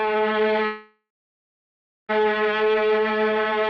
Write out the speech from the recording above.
(no speech)